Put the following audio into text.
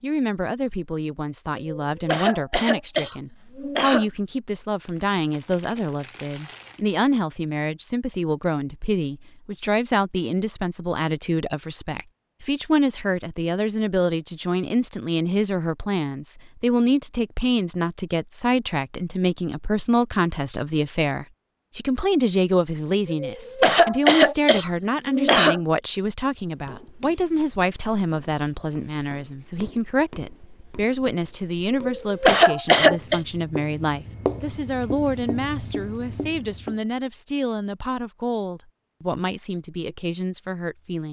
You remember other people you once thought you loved and wonder, panic-stricken, how you can keep this love from dying as those other loves did. In the unhealthy marriage, sympathy will grow into pity, which drives out the indispensable attitude of respect. If each one is hurt at the other's inability to join instantly in his or her plans, they will need to take pains not to get sidetracked into making a personal contest of the affair. She complained to Jago of his laziness, and he only stared at her, not understanding what she was talking about. Why doesn't his wife tell him of that unpleasant mannerism so he can correct it? Bears witness to the universal appreciation of this function of married life. This is our Lord and Master who has saved us from the net of steel and the pot of gold. What might seem to be occasions for hurt feelings.